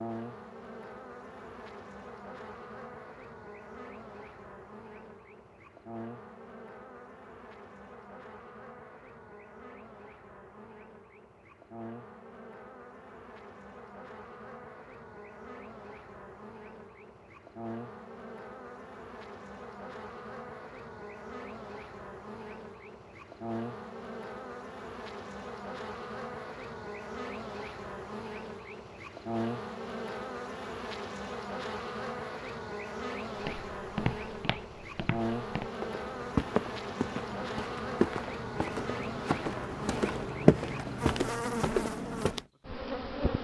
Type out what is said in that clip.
(no speech)